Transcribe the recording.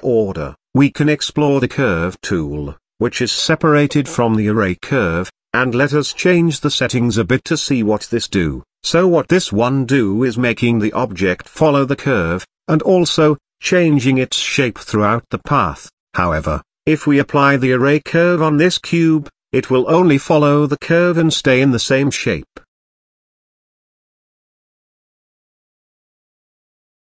order, we can explore the Curve tool, which is separated from the Array curve, and let us change the settings a bit to see what this do. So what this one do is making the object follow the curve, and also, changing its shape throughout the path. However, if we apply the Array curve on this cube, it will only follow the curve and stay in the same shape.